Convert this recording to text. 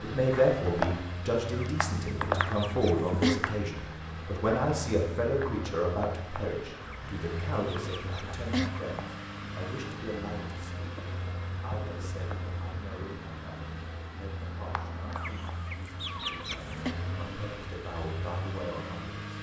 It may therefore be judged indecent in me to come forward on this occasion, but when I see a fellow creature about to perish through the cowardice of his pretended friends, I wish to be allowed to speak. I may say what I know in my mind, make the harsh, unseasoned use of the words I know, my purpose devoured, die away on my lips.